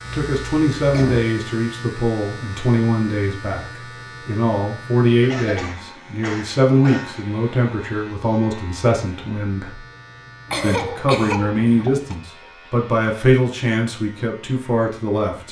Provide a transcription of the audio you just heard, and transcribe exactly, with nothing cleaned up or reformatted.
It took us twenty-seven days to reach the pole and twenty-one days back. In all, forty-eight days, nearly seven weeks in low temperature with almost incessant wind, meant covering the remaining distance. But by a fatal chance, we kept too far to the left.